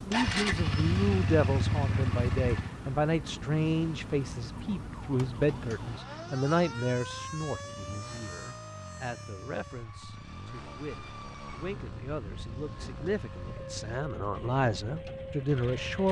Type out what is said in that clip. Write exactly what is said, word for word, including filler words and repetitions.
Legions of blue devils haunt him by day, and by night strange faces peep through his bed curtains, and the nightmares snort in his ear. At the reference to wit, Wink and the others, he looked significantly at Sam and Aunt Liza. After dinner, a short